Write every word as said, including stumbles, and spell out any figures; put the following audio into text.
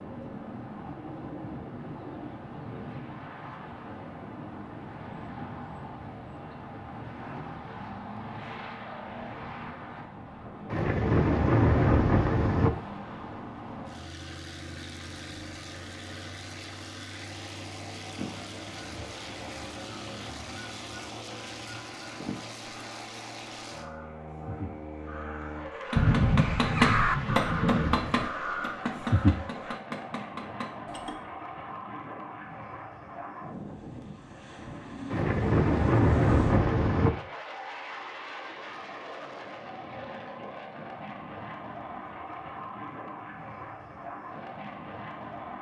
(no speech)